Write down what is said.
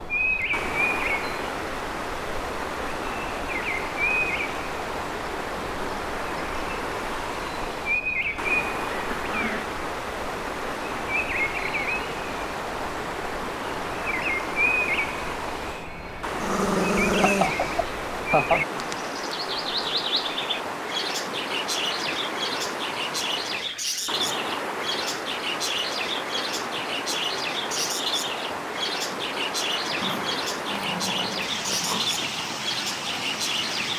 (no speech)